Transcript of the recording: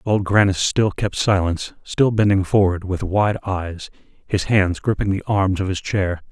Old Grannis still kept silence, still bending forward with wide eyes, his hands gripping the arms of his chair.